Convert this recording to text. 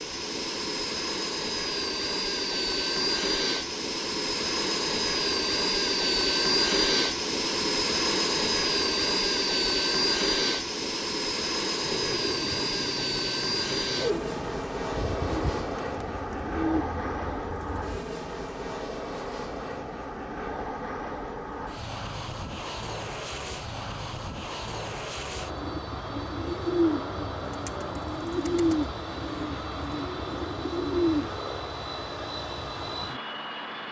(no speech)